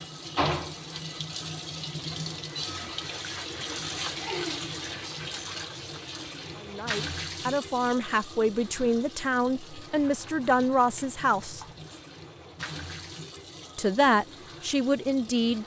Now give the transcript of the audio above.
One night, at a farm halfway between the town and Mr. Dunross's house. To that she would indeed